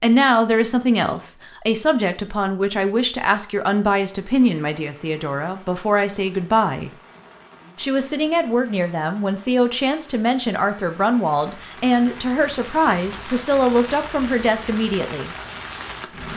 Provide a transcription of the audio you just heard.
And now there is something else, a subject upon which I wish to ask your unbiased opinion, my dear Theodora, before I say goodbye." She was sitting at work near them when Theo chanced to mention Arthur Brunwald, and, to her surprise, Priscilla looked up from her desk immediately.